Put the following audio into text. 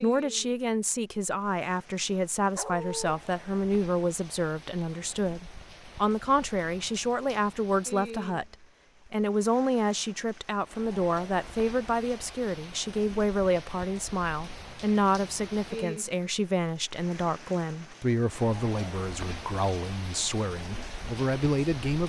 Nor did she again seek his eye after she had satisfied herself that her maneuver was observed and understood. On the contrary, she shortly afterwards left the hut, and it was only as she tripped out from the door that, favored by the obscurity, she gave Waverley a parting smile and nod of significance ere she vanished in the dark glen. 3 or 4 of the laborers were growling and swearing over a belated game of